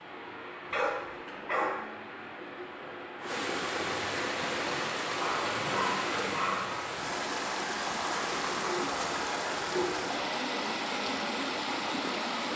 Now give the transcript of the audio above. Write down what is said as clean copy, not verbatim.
(no speech)